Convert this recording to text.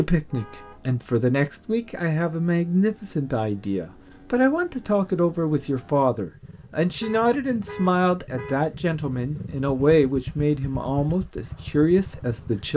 picnic, and for the next week I have a magnificent idea, but I want to talk it over with your father." And she nodded and smiled at that gentleman in a way which made him almost as curious as the children.